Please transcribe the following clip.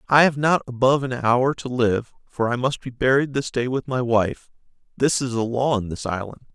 I have not above an hour to live, for I must be buried this day with my wife. This is the law in this island.